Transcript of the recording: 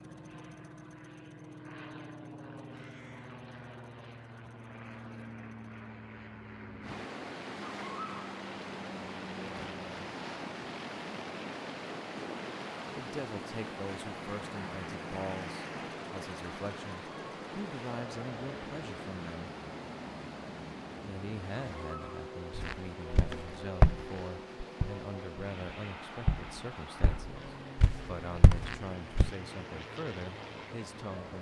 The devil take those who first invented balls as his reflection. Who derives any real pleasure from them? Yet he had the happiness of meeting Mademoiselle before, and under rather unexpected circumstances. But on his trying to say something further, his tongue